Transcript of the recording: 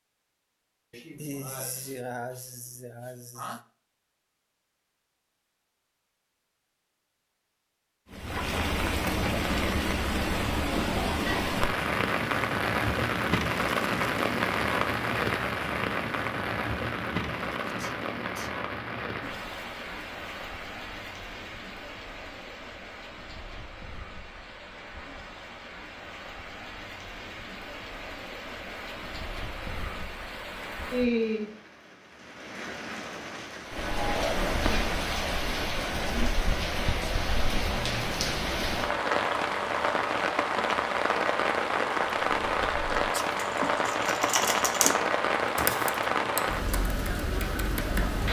Z.